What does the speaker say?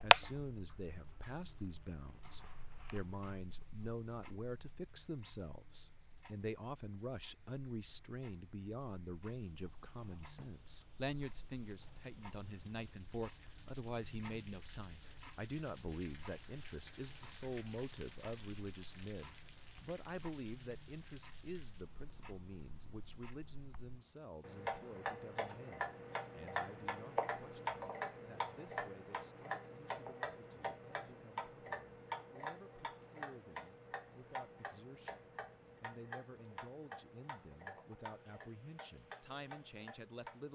As soon as they have passed these bounds, their minds know not where to fix themselves, and they often rush unrestrained beyond the range of common sense." Lanyard's fingers tightened on his knife and fork; otherwise he made no sign. "I do not believe that interest is the sole motive of religious men, but I believe that interest is the principal means which religions themselves employ to govern men, and I do not question that this way they strike into the multitude and become popular. They never procure them without exertion, and they never indulge in them without apprehension." Time and change had left little